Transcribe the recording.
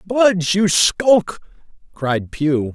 "Budge, you skulk!" cried Pew.